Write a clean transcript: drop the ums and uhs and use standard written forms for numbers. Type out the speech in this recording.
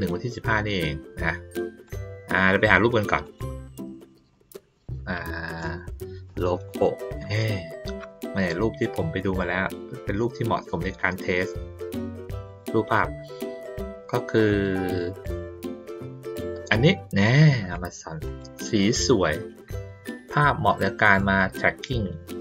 1 วันที่ 15นี่เองนะเราไปหารูปกันก่อนโลโก้ไม่รูปที่ผมไปดูมาแล้วเป็นรูปที่เหมาะสมในการเทสรูปภาพก็คืออันนี้Amazon สีสวยภาพเหมาะในการมา tracking